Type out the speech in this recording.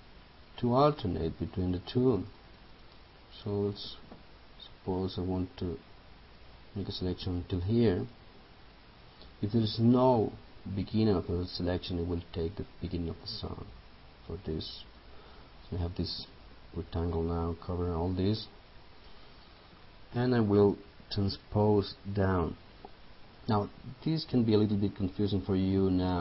to alternate between the two. So suppose I want to make a selection until here. If there is no beginning of the selection, it will take the beginning of the song. For this, so I have this rectangle now covering all this, and I will transpose down. Now this can be a little bit confusing for you now.